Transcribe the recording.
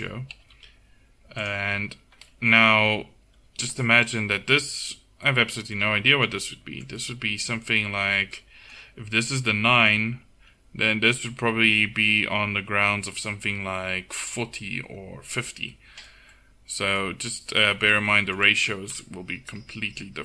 Go. And now just imagine that this, I have absolutely no idea what this would be. This would be something like, if this is the 9, then this would probably be on the grounds of something like 40 or 50. So just bear in mind the ratios will be completely different.